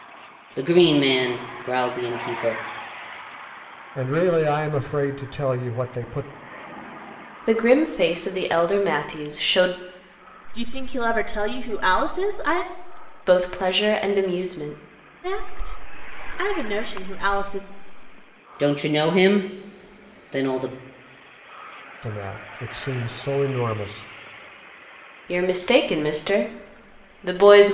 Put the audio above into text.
The green man, growled the innkeeper. And really I am afraid to tell you what they put. The grim face of the elder Matthews showed. Do you think he'll ever tell you who Alice is? Both pleasure and amusement. Asked. I have a notion who Alice is. Don't you know him? Then all the... It seems so enormous. You're mistaken, mister. The boy's